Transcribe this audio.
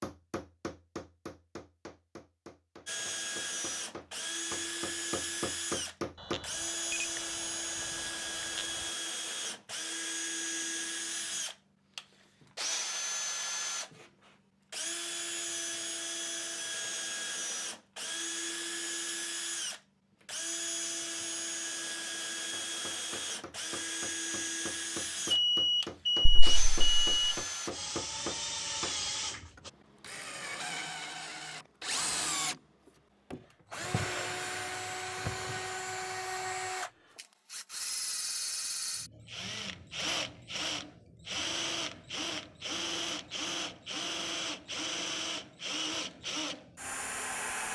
(no speech)